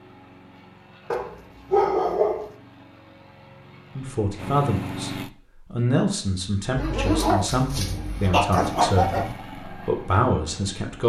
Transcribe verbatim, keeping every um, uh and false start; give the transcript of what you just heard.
and forty fathoms, and Nelson some temperatures and sampled the Antarctic Circle, but Bowers has kept going.